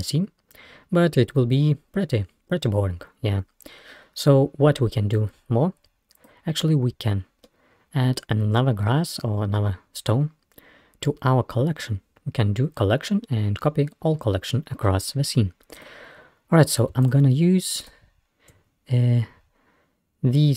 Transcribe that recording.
see, but it will be pretty boring. Yeah. So what we can do more? Actually, we can add another grass or another stone to our collection. We can do collection and copy all collection across the scene. Alright, so I'm gonna use these